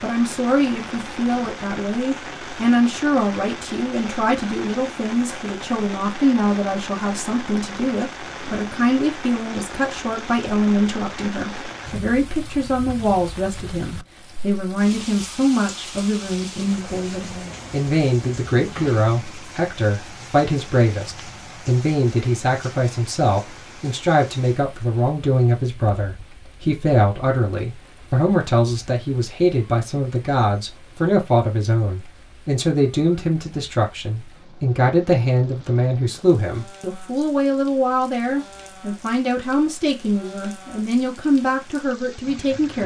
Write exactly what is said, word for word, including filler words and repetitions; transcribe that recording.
But I'm sorry if you feel it that way, and I'm sure I'll write to you and try to do little things for the children often now that I shall have something to do with. But her kindly feeling was cut short by Ellen interrupting her. The very pictures on the walls rested him. They reminded him so much of the rooms in his boyhood. In vain did the great hero, Hector, fight his bravest. In vain did he sacrifice himself and strive to make up for the wrongdoing of his brother. He failed utterly, for Homer tells us that he was hated by some of the gods for no fault of his own, and so they doomed him to destruction, and guided the hand of the man who slew him. You'll fool away a little while there, and find out how mistaken you were, and then you'll come back to Herbert to be taken care of.